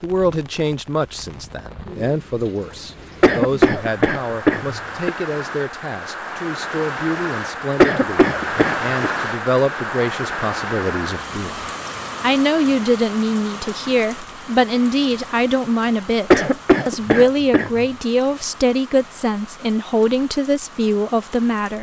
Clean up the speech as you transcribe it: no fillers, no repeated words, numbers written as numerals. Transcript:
The world had changed much since then, and for the worse. Those who had power must take it as their task to restore beauty and splendor to the world, and to develop the gracious possibilities of being. I know you didn't mean me to hear, but indeed I don't mind a bit. There's really a great deal of steady good sense in holding to this view of the matter.